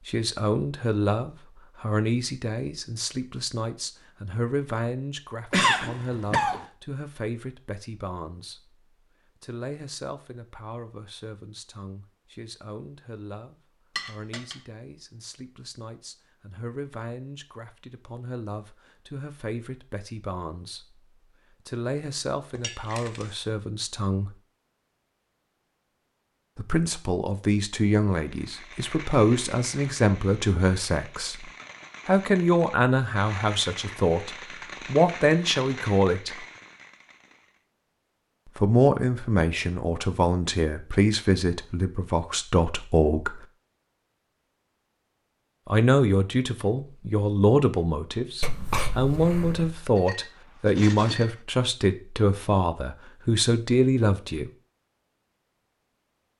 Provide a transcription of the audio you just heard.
She has owned her love, her uneasy days and sleepless nights, and her revenge grafted upon her love to her favourite Betty Barnes. To lay herself in the power of her servant's tongue, she has owned her love, her uneasy days and sleepless nights, and her revenge grafted upon her love to her favourite Betty Barnes. To lay herself in the power of her servant's tongue. The principal of these two young ladies is proposed as an exemplar to her sex. How can your Anna Howe have such a thought? What then shall we call it? For more information or to volunteer, please visit LibriVox.org. I know your dutiful, your laudable motives, and one would have thought that you might have trusted to a father who so dearly loved you.